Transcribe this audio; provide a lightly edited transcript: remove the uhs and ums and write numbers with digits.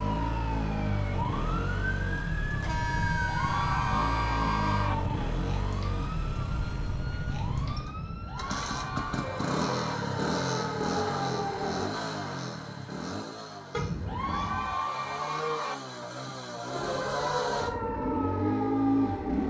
(no speech)